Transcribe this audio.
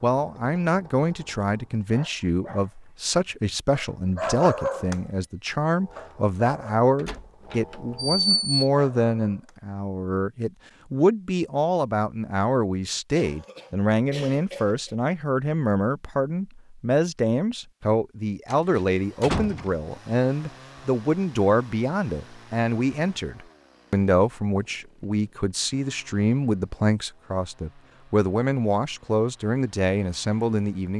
Well, I'm not going to try to convince you of such a special and delicate thing as the charm of that hour. It wasn't more than an hour. It would be all about an hour we stayed. Then Rangan went in first, and I heard him murmur, "Pardon, mesdames?" So the elder lady opened the grill and the wooden door beyond it, and we entered. Window from which we could see the stream with the planks across it, where the women washed clothes during the day and assembled in the evening